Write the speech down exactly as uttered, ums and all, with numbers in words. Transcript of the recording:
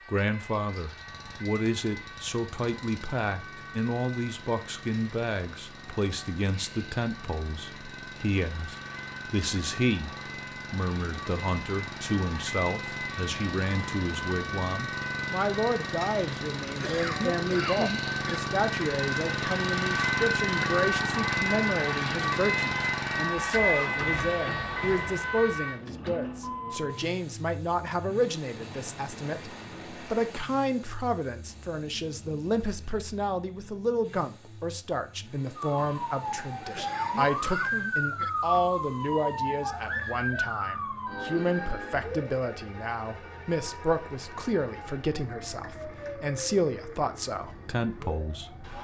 "Grandfather, what is it so tightly packed in all these buckskin bags placed against the tent poles?" he asked. "This is he," murmured the hunter to himself as he ran to his wigwam. "My lord Dives remains in the family vault. The statuaries are coming in inscriptions graciously commemorating his virtues and the sorrows of his heir, who is disposing of his goods. Sir James might not have originated this estimate, but a kind Providence furnishes the limpest personality with a little gump or starch in the form of tradition. I took in all the new ideas at one time. Human perfectibility now." Miss Brooke was clearly forgetting herself, and Celia thought so. Tent poles.